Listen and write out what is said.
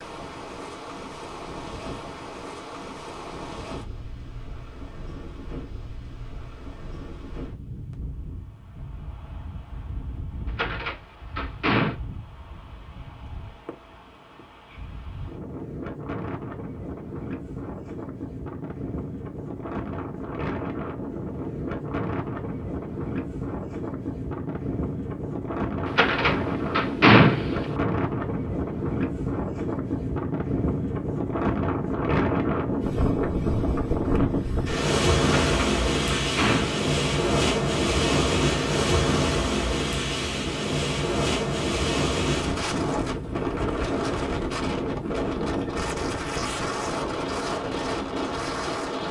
(no speech)